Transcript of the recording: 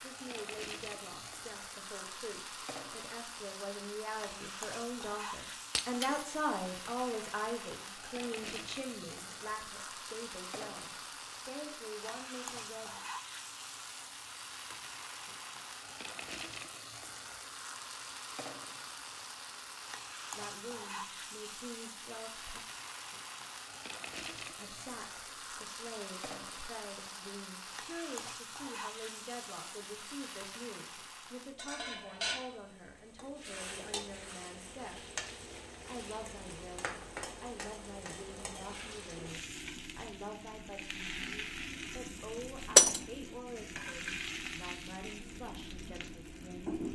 Disney Lady Gaga sat the whole truth, that Esther was in reality her own daughter. And outside, all is ivy, clinging to chimneys, lattice, gable well. Strangely, one little red that wind may please love I sat, the slave, and fell its wings, curious to see how Lady Dedlock would receive this news. Mr. Tarkenborn called on her and told her of the unknown man's death. I love thy will, I love thy wing lofty rays, I love thy beauty, but oh, I hate royalty, thy mighty flush and gentle flame.